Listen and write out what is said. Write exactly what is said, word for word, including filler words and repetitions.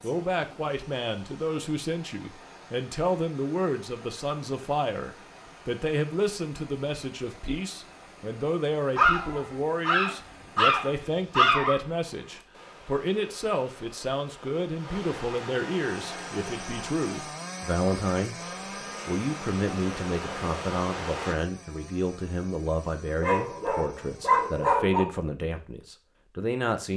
Go back, white man, to those who sent you, and tell them the words of the sons of fire, that they have listened to the message of peace, and though they are a people of warriors, yet they thank them for that message. For in itself it sounds good and beautiful in their ears, if it be true. Valentine, will you permit me to make a confidant of a friend and reveal to him the love I bear him? Portraits that have faded from their dampness. Do they not seem